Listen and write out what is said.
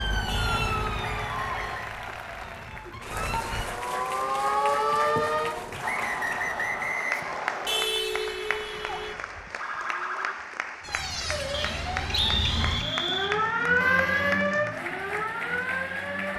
(no speech)